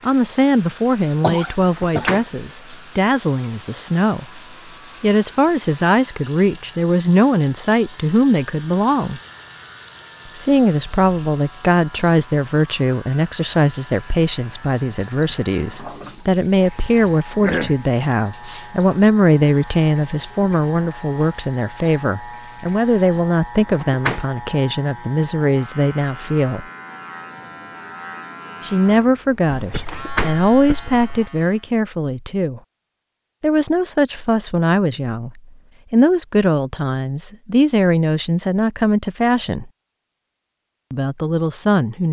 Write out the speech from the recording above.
On the sand before him lay 12 white dresses, dazzling as the snow. Yet as far as his eyes could reach, there was no one in sight to whom they could belong. Seeing it is probable that God tries their virtue and exercises their patience by these adversities, that it may appear what fortitude they have, and what memory they retain of his former wonderful works in their favor, and whether they will not think of them upon occasion of the miseries they now feel. She never forgot it, and always packed it very carefully, too. There was no such fuss when I was young. In those good old times, these airy notions had not come into fashion. About the little son who